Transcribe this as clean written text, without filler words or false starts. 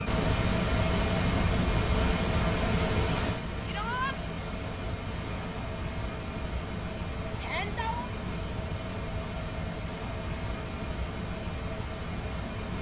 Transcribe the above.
(no speech)